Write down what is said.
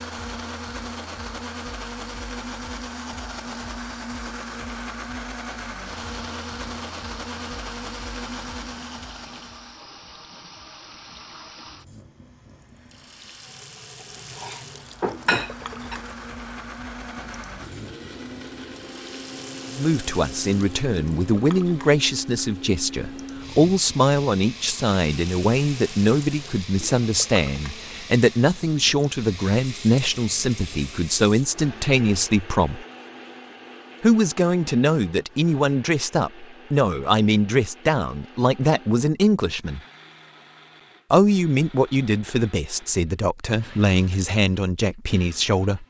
Move to us in return with a winning graciousness of gesture. All smile on each side in a way that nobody could misunderstand, and that nothing short of a grand national sympathy could so instantaneously prompt. Who was going to know that anyone dressed up, no, I mean dressed down, like that was an Englishman? "Oh, you meant what you did for the best," said the doctor, laying his hand on Jack Penny's shoulder.